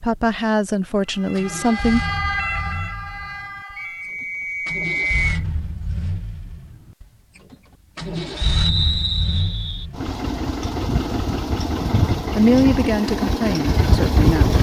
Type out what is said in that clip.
Papa has, unfortunately, something... Amelia began to complain, certainly now.